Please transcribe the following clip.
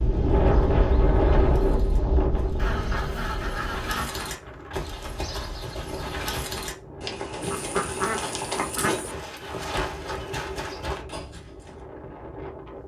(no speech)